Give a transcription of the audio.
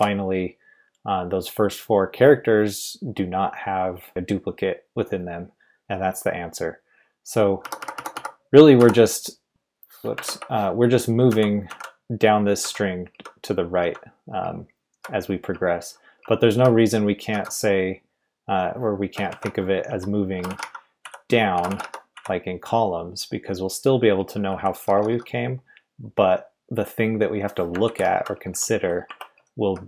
finally, those first 4 characters do not have a duplicate within them, and that's the answer. So really we're just moving down this string to the right as we progress. But there's no reason we can't say, or we can't think of it as moving down like in columns, because we'll still be able to know how far we've came, but the thing that we have to look at or consider will